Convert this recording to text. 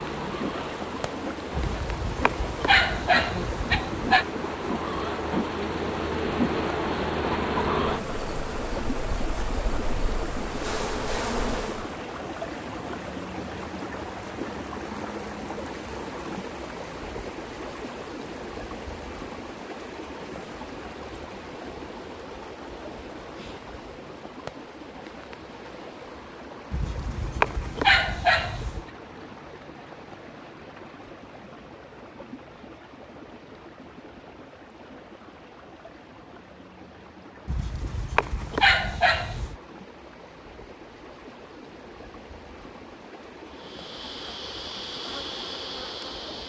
(no speech)